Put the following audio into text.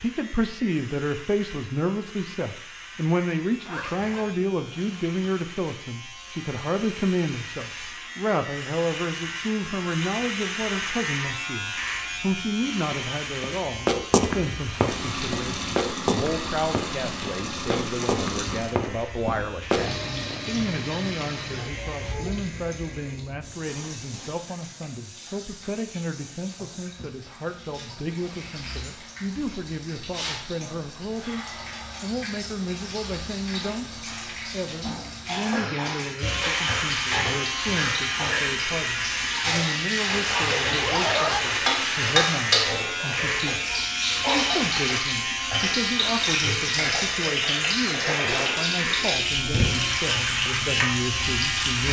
He could perceive that her face was nervously set, and when they reached the trying ordeal of Jude giving her to Phillotson, she could hardly command herself. Rather, however, as it seemed from her knowledge of what her cousin must feel, whom she need not have had there at all, than from self-consideration. The whole crowd of castaways, save the women, were gathered about the wireless shack. Sitting in his only armchair, he saw a slim and fragile being masquerading as himself on a Sunday, so pathetic in her defenselessness that his heart felt big with the sense of it. You do forgive your thoughtless friend for her cruelty, and won't make her miserable by saying you don't? Ever. She then began to relate circumstantially her experiences since they had parted, but in the middle of her story her voice faltered, her head nodded, and she ceased. It is so good of him, because the awkwardness of my situation really came about by my fault in going instead, the second-year student, who knew